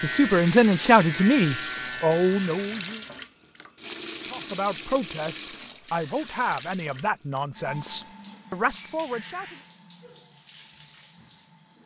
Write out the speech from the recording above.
The superintendent shouted to me, "Oh, no, you talk about protest. I won't have any of that nonsense." The rest forward shouted.